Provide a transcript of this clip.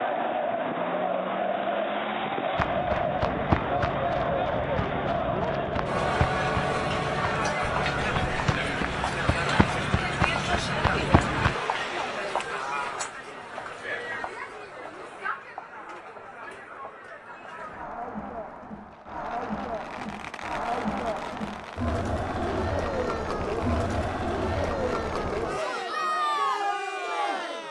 (no speech)